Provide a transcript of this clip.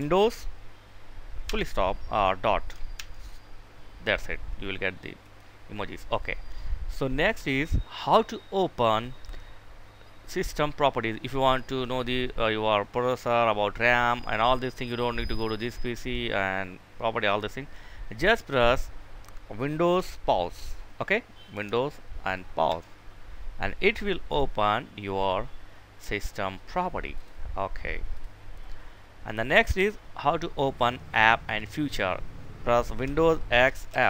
Windows full stop dot. That's it, you will get the emojis. Okay, so next is how to open system properties. If you want to know the your processor, about RAM and all these things, you don't need to go to this PC and property, all these things. Just press Windows pause. Okay, Windows and pause, and it will open your system property. Okay, and the next is how to open app and feature. Press Windows X app.